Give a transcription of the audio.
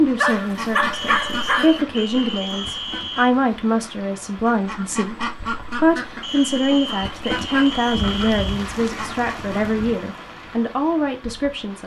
Under certain circumstances, if occasion demands, I might muster a sublime conceit, but considering the fact that 10,000 Americans visit Stratford every year, and all write descriptions